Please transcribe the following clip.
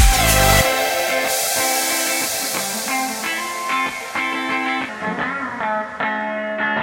(no speech)